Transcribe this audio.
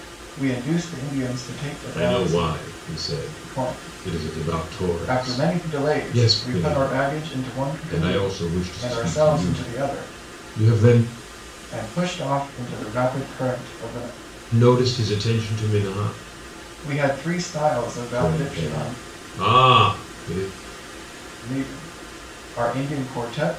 We induced the Indians to take the bags. I know why, he said. Why? It is about Torres. After many delays, yes, we put our baggage into one canoe, and I also wish to and ourselves into the other. You have then pushed off into the rapid current of the... Noticed his attention to Minahan. We had 3 styles of valediction on. Our Indian quartet,